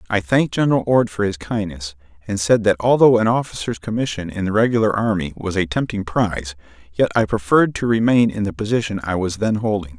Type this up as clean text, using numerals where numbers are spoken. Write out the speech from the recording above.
I thanked General Ord for his kindness, and said that although an officer's commission in the regular army was a tempting prize, yet I preferred to remain in the position I was then holding.